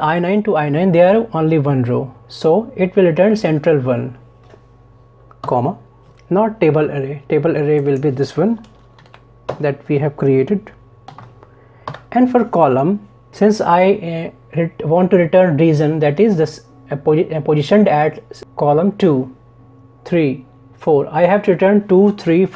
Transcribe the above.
I9 to I9 they are only one row, so it will return central 1, comma, not table array. Table array will be this one that we have created. And for column, since I want to return reason, that is this positioned at column 2, 3, 4, I have to return 2, 3,